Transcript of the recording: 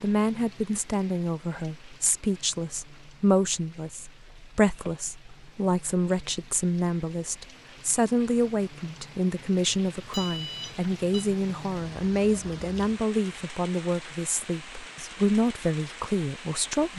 The man had been standing over her, speechless, motionless, breathless, like some wretched somnambulist, suddenly awakened in the commission of a crime, and gazing in horror, amazement, and unbelief upon the work of his sleep, were not very clear or strong.